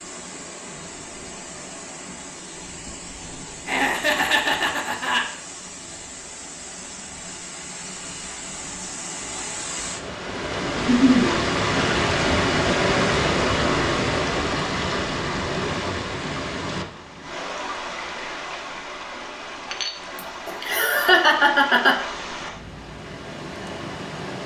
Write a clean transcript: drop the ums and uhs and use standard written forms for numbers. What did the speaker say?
(no speech)